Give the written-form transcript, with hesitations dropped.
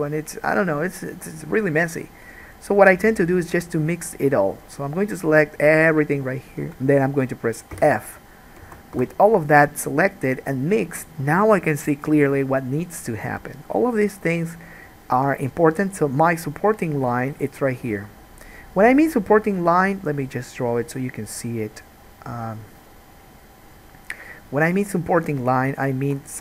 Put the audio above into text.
and it's, I don't know, it's really messy. So what I tend to do is just to mix it all. So I'm going to select everything right here, and then I'm going to press F. With all of that selected and mixed, now I can see clearly what needs to happen. All of these things are important. So my supporting line, it's right here. When I mean supporting line, let me just draw it so you can see it. When I mean supporting line, I mean